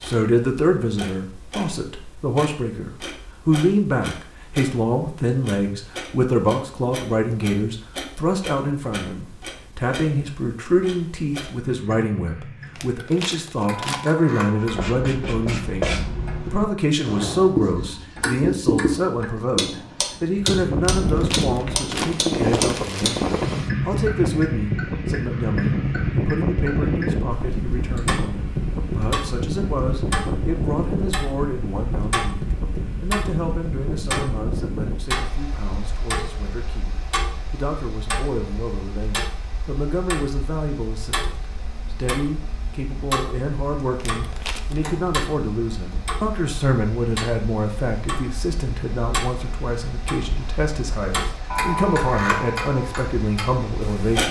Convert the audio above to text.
So did the third visitor, Fawcett, the horsebreaker, who leaned back, his long, thin legs, with their boxcloth riding gaiters, thrust out in front of him, tapping his protruding teeth with his riding whip, with anxious thought in every line of his rugged, bony face. The provocation was so gross, the insult set one provoked, that he could have none of those qualms which take the edge off a man's life. "I'll take this with me," said Montgomery, and putting the paper into his pocket, he returned home. But, such as it was, it brought him his board in 1 pound a week, enough to help him during the summer months and let him save a few pounds towards his winter keep. The doctor was boiling over with anger, but Montgomery was a valuable assistant, steady, capable, and hard-working, and he could not afford to lose him. The doctor's sermon would have had more effect if the assistant had not once or twice on occasion to test his height and come upon it at unexpectedly humble elevation.